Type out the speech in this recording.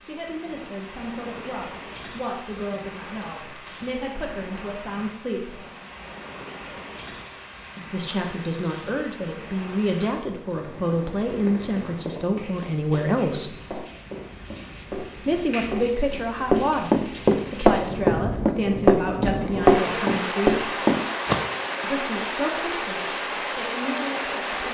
She had administered some sort of drug. What, the girl did not know. Nid had put her into a sound sleep. This chapter does not urge that it be readapted for a photoplay in San Francisco or anywhere else. Missy wants a big pitcher of hot water, replied Estrella, dancing about just beyond the street. Listen, it's so comfortable.